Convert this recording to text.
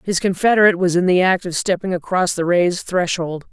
His confederate was in the act of stepping across the raised threshold.